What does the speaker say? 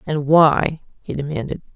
And why? He demanded.